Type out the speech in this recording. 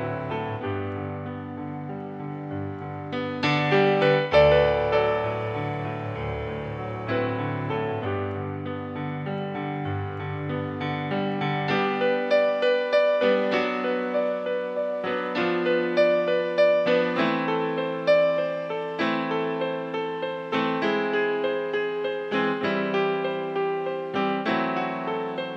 (no speech)